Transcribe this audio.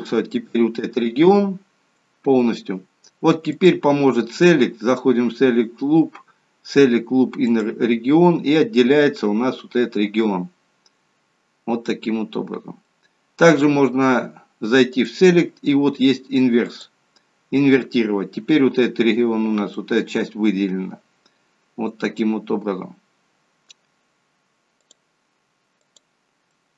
Теперь вот этот регион полностью. Вот теперь поможет Select. Заходим в Select Loop Inner регион, и отделяется у нас вот этот регион. Вот таким вот образом. Также можно зайти в Select, и вот есть Inverse. Инвертировать. Теперь вот этот регион у нас, вот эта часть выделена. Вот таким вот образом.